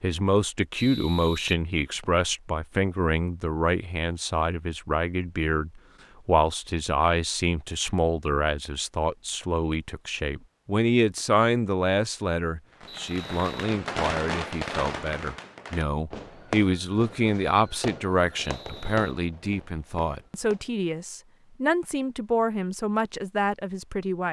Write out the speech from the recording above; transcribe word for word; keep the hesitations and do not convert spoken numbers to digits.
His most acute emotion he expressed by fingering the right-hand side of his ragged beard, whilst his eyes seemed to smolder as his thoughts slowly took shape. When he had signed the last letter, she bluntly inquired if he felt better. No. He was looking in the opposite direction, apparently deep in thought. So tedious. None seemed to bore him so much as that of his pretty wife.